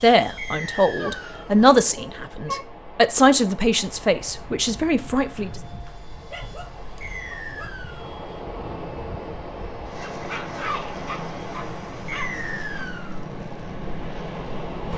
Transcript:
There, I'm told, another scene happened. At sight of the patient's face, which is very frightfully...